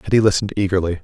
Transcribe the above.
Hetty listened eagerly.